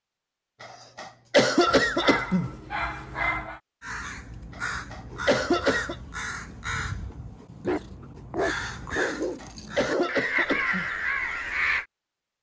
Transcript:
(no speech)